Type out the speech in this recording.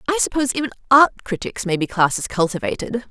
I suppose even art critics may be classed as cultivated.